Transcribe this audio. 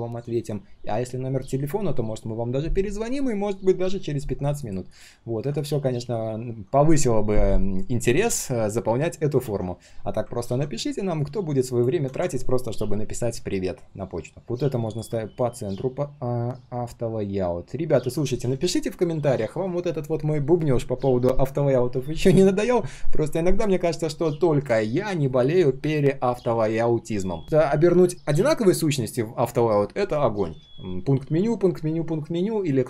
вам ответим. А если номер телефона, то, может, мы вам даже перезвоним, и, может быть, даже через 15 минут. Вот, это все, конечно, повысило бы интерес заполнять эту форму. А так просто напишите нам, кто будет свое время тратить просто, чтобы написать «привет» на почту. Вот это можно ставить по центру, по автолайаут. Ребята, слушайте, напишите в комментариях, вам вот этот вот мой бубнёж по поводу автолайаутов еще не надоел. Просто иногда мне кажется, что только я не болею переавтолайаутизмом. Обернуть одинаковые сущности в автолайаут — это огонь. Пункт меню, или